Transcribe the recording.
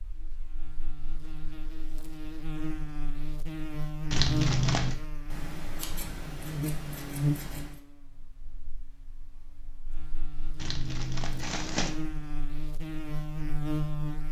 (no speech)